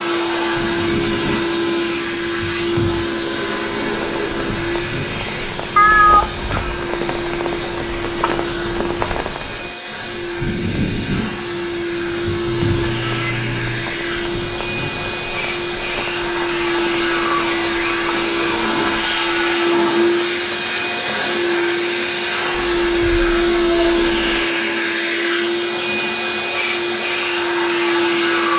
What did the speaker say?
(no speech)